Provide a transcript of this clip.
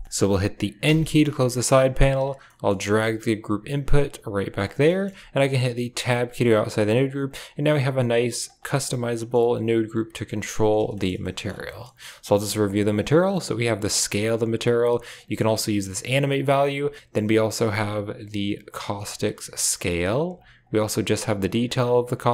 So we'll hit the N key to close the side panel. I'll drag the group input right back there, and I can hit the Tab key to go outside the node group, and now we have a nice customizable node group to control the material. So I'll just review the material. So we have the scale of the material. You can also use this animate value. Then we also have the caustics scale. We also just have the detail of the